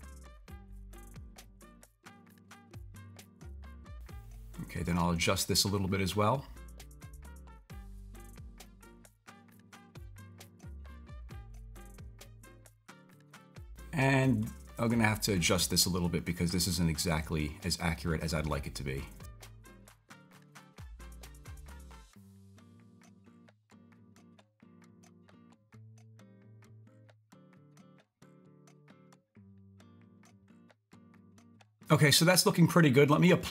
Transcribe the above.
Okay, then I'll adjust this a little bit as well. And I'm gonna have to adjust this a little bit because this isn't exactly as accurate as I'd like it to be. Okay, so that's looking pretty good. Let me